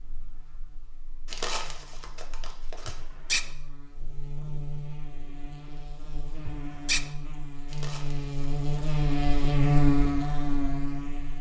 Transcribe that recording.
(no speech)